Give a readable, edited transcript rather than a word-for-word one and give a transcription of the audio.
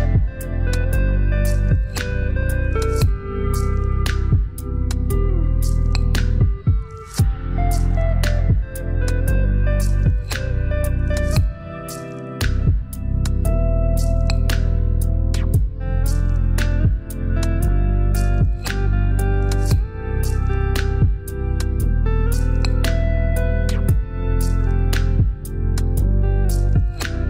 (no speech)